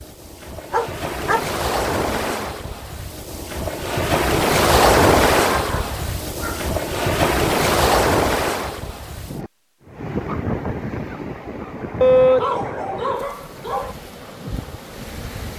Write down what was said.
(no speech)